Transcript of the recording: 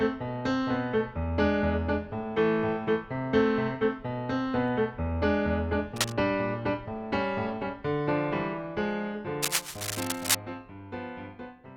(no speech)